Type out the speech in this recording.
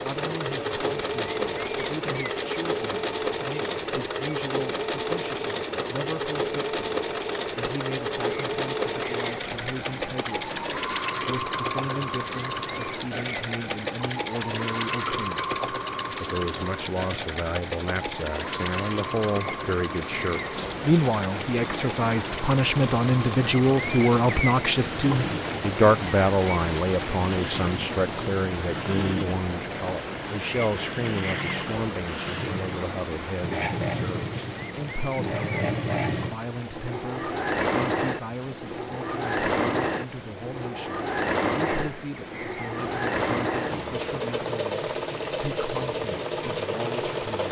not only his closeness, but even his cheerfulness, his usual facetiousness, never forsook him, and he made a sacrifice of his life for his integrity, with the same indifference that he maintained in any ordinary occurrence. But there was much loss of valuable knapsacks, and on the whole, very good shirts. Meanwhile, he exercised punishment on individuals who were obnoxious to him. The dark battle line lay upon a sun-struck clearing that gleamed orange color. The shells screaming like a storm banshee came over the huddled heads of the Arabs. Impelled by a violent temper, and desirous of smoking into the whole nation, he proceeded, to consummate his lawless plan.